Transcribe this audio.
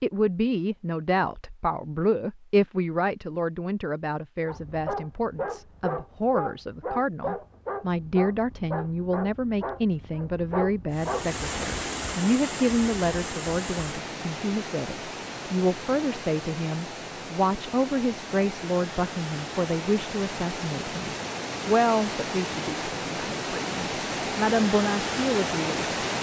It would be, no doubt, parbleu, if we write to Lord de Winter about affairs of vast importance, of the horrors of the cardinal. My dear D'Artagnan, you will never make anything but a very bad secretary. When you have given the letter to Lord de Winter, and he has read it, you will further say to him, 'Watch over his Grace Lord Buckingham, for they wish to assassinate him.' Well, but we should be talking of other persons. Madame Bonacieux was really